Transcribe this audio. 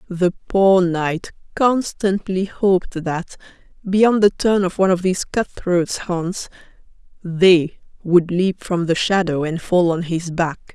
The poor knight constantly hoped that, beyond the turn of one of these cutthroats' horns, they would leap from the shadow and fall on his back.